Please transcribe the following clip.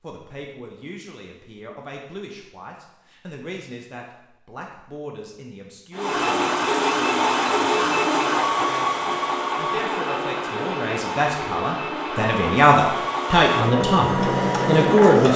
for the paper will usually appear of a bluish white, and the reason is that black borders in the obscure and therefore reflect more rays of that colour than of any other. Tight on the top, in accord with